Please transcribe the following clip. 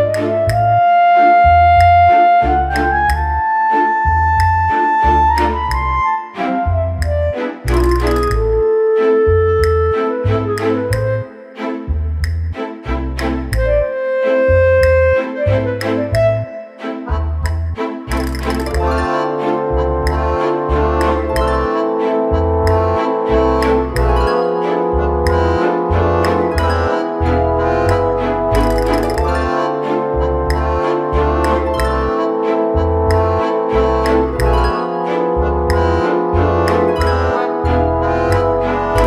(no speech)